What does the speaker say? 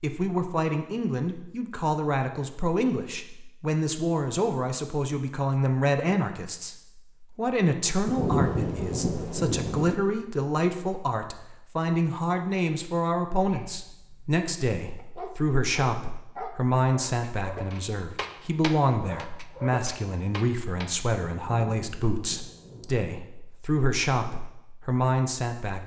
If we were fighting England, you'd call the radicals pro-English. When this war is over, I suppose you'll be calling them red anarchists. What an eternal art it is, such a glittery, delightful art, finding hard names for our opponents. Next day, through her shop, her mind sat back and observed. He belonged there, masculine in reefer and sweater and high-laced boots. Day, through her shop, her mind sat back